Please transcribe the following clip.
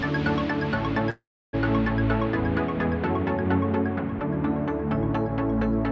(no speech)